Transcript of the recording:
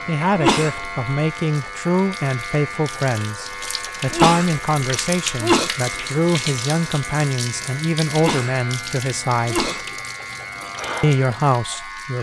He had a gift of making true and faithful friends, a charm in conversation that drew his young companions and even older men to his side. "Your house, your